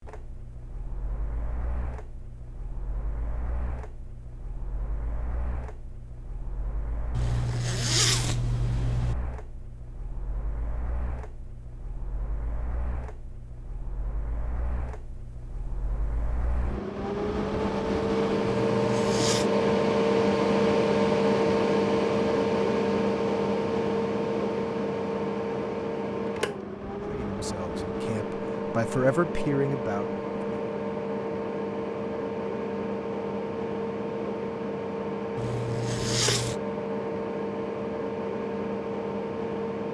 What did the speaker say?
By forever peering about.